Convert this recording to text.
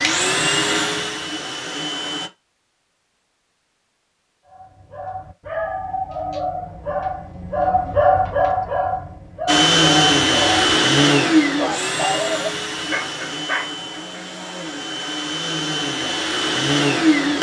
(no speech)